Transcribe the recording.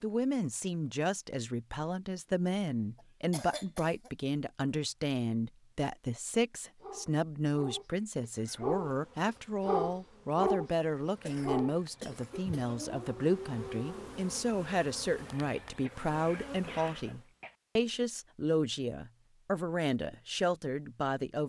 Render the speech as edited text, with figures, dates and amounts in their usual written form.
The women seemed just as repellent as the men, and Button-Bright began to understand that the 6 snub-nosed princesses were, after all, rather better looking than most of the females of the Blue Country, and so had a certain right to be proud and haughty. Capacious loggia, or veranda, sheltered by the